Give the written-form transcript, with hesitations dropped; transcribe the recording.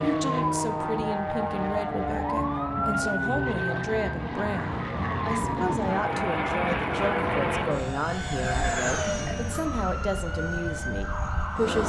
You didn't so pretty in pink and red, Rebecca, and so homely in drab and brown. I suppose I ought to enjoy the joke of what's going on here, I wrote, but somehow it doesn't amuse me. Pushes